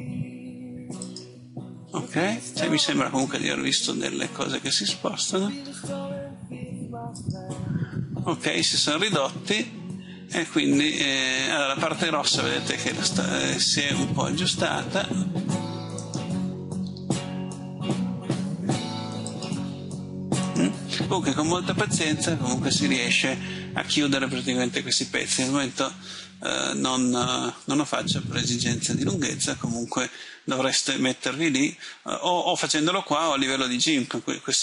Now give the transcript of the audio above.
Ok, cioè, mi sembra comunque di aver visto delle cose che si spostano. Ok, si sono ridotti e quindi allora, la parte rossa vedete che si è un po' aggiustata. Comunque con molta pazienza comunque si riesce a chiudere praticamente questi pezzi. Nel momento non lo faccio per esigenza di lunghezza, comunque dovreste mettervi lì o facendolo qua o a livello di GIMP.